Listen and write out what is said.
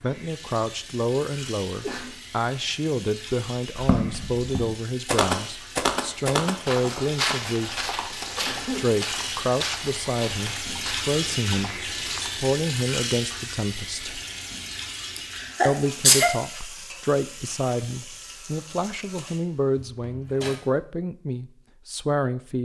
Ventnor crouched lower and lower, eyes shielded behind arms folded over his brows, straining for a glimpse of Drake crouched beside him, bracing him, supporting him against the tempest. Elby for the top, Drake beside him. In the flash of a hummingbird's wing, they were gripping me, swearing feebly.